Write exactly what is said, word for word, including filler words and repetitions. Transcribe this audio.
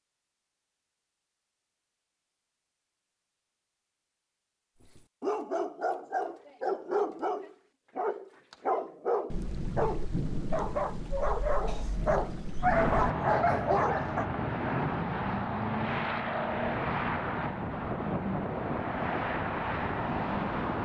(no speech)